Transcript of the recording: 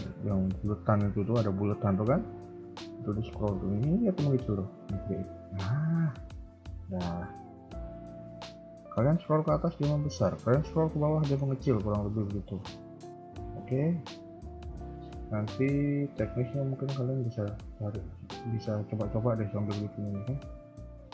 yang buletan itu tuh, ada buletan tuh kan, itu di scroll tuh, ini aku muncul tuh. Nah kalian scroll ke atas dia membesar, kalian scroll ke bawah dia mengecil, kurang lebih begitu. Oke, nanti teknisnya mungkin kalian bisa coba-coba deh sambil bikin ini kan.